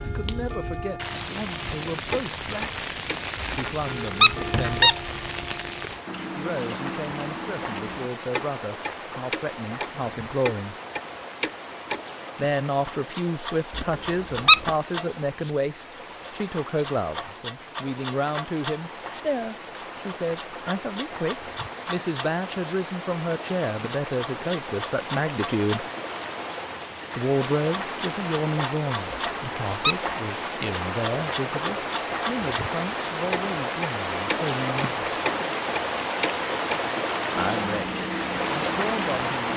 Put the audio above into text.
I could never forget once they were both black. She flung them into the fender. She rose and came uncertainly towards her brother, half threatening, half imploring. Then, after a few swift touches and passes at neck and waist, she took her gloves, and, wheeling round to him, "There," she said, "I have been quick." Mrs. Batch had risen from her chair the better to cope with such magnitude. The wardrobe was a yawning void. The carpet, with here and there visible, mirrored the fronts of already dim and fading objects. "I'm ready." She called on him